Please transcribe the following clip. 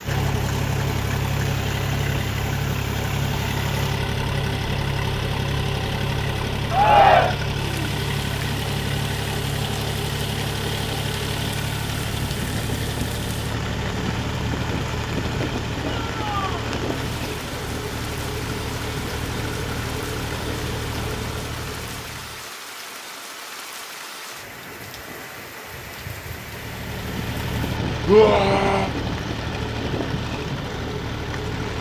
(no speech)